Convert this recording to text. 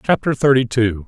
Chapter 32.